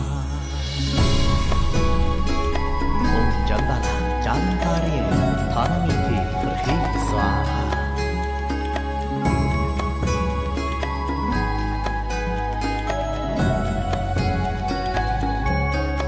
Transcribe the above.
(no speech)